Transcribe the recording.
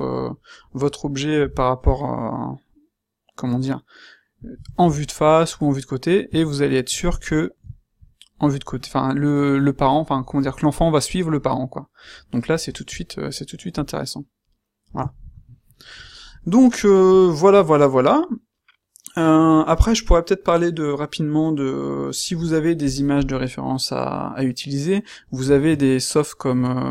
votre objet par rapport à, comment dire, en vue de face ou en vue de côté, et vous allez être sûr que en vue de côté, enfin le parent, enfin comment dire, que l'enfant va suivre le parent, quoi. Donc là c'est tout de suite intéressant. Voilà. Donc voilà. Après je pourrais peut-être parler rapidement de si vous avez des images de référence à utiliser, vous avez des softs comme